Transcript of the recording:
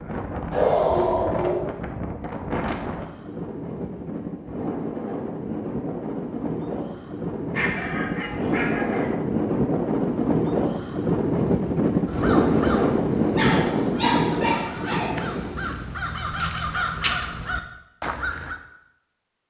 (no speech)